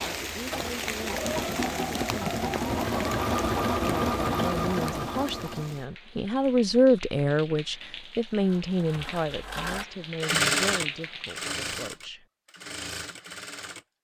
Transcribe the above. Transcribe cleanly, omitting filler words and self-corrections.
Harsh-looking man. He had a reserved air which, if maintained in private, must have made him very difficult to approach.